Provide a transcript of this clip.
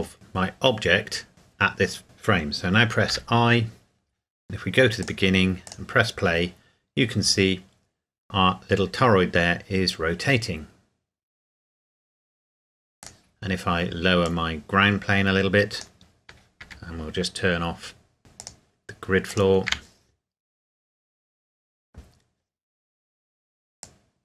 my object at this frame. So now press I. If we go to the beginning and press play, you can see our little toroid there is rotating. And if I lower my ground plane a little bit, and we'll just turn off the grid floor,